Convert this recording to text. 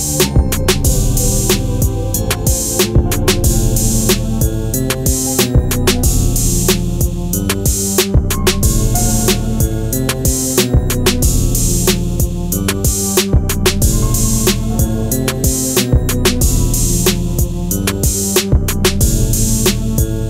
(no speech)